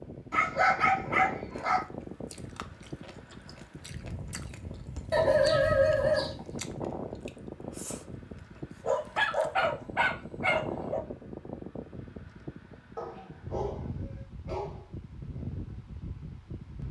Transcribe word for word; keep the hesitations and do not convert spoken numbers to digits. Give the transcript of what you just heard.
(no speech)